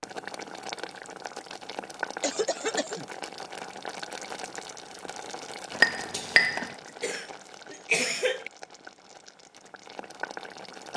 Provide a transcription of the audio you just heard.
(no speech)